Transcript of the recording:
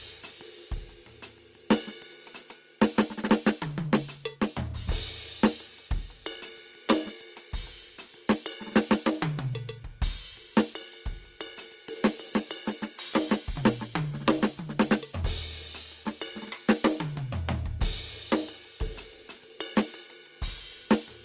(no speech)